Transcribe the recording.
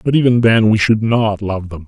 But even then we should not love them.